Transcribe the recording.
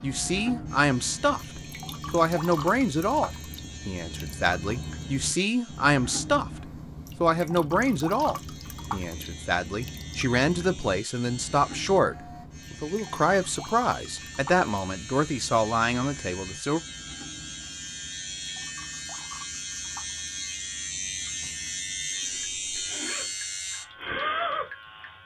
You see, I am stuffed, so I have no brains at all, he answered sadly. You see, I am stuffed, so I have no brains at all, he answered sadly. She ran to the place and then stopped short, with a little cry of surprise. At that moment, Dorothy saw lying on the table the silver...